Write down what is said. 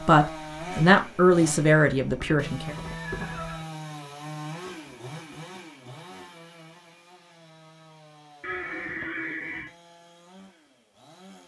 but in that early severity of the Puritan care.